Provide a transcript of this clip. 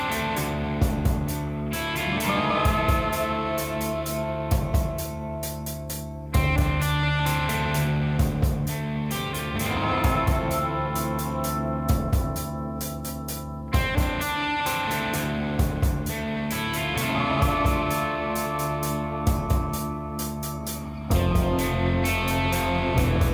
(no speech)